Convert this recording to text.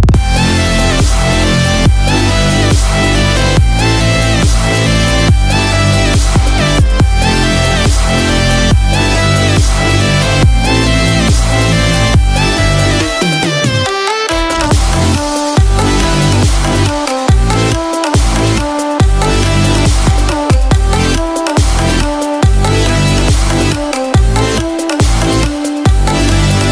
(no speech)